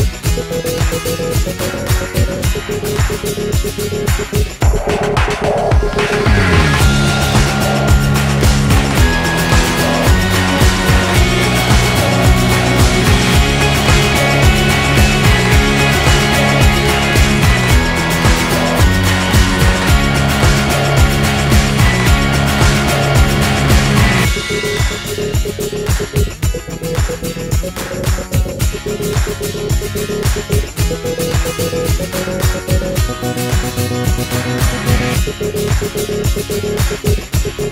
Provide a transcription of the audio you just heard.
(no speech)